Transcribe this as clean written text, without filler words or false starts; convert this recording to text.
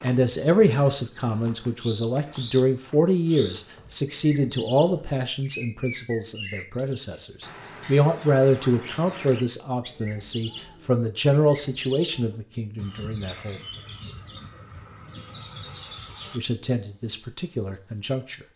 and as every house of commons which was elected during 40 years succeeded to all the passions and principles of their predecessors, we ought rather to account for this obstinacy from the general situation of the kingdom during that whole which attended this particular conjuncture.